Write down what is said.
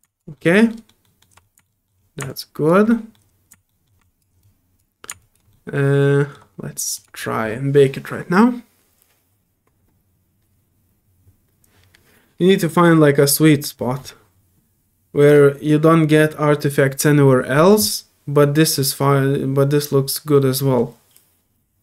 Okay, that's good. Let's try and bake it right now. You need to find like a sweet spot where you don't get artifacts anywhere else, but this is fine, but this looks good as well.